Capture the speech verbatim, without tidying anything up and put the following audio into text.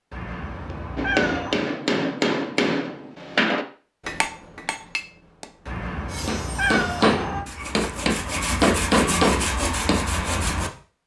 (no speech)